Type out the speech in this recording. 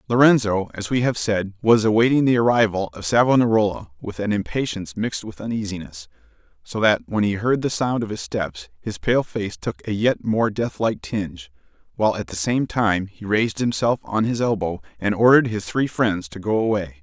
Lorenzo, as we have said, was awaiting the arrival of Savonarola with an impatience mixed with uneasiness, so that, when he heard the sound of his steps, his pale face took a yet more death-like tinge, while at the same time he raised himself on his elbow and ordered his 3 friends to go away.